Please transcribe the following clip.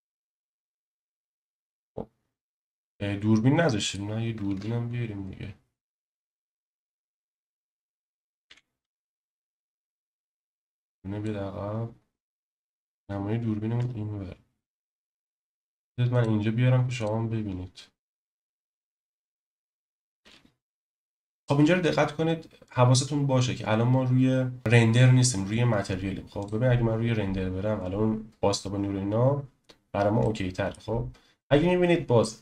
دوربین نداشتیم نه؟ یه دوربین هم بیاریم دیگه. اینه بیاد عقب. نمای دوربینمون این ور. من اینجا بیارم که شما ببینید. خب اینجا رو دقت کنید، حواستون باشه که الان ما روی رندر نیستیم، روی متریالیم. خب ببین اگه من روی رندر برم الان باستاب نور اینا برای ما اوکی تر. خب اگه میبینید باز